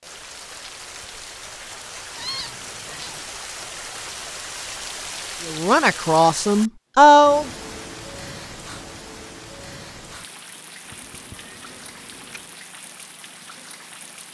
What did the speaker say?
Run across them. Oh.